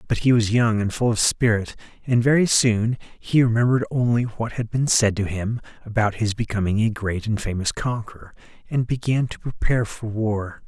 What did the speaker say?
But he was young and full of spirit, and very soon he remembered only what had been said to him about his becoming a great and famous conqueror, and began to prepare for war.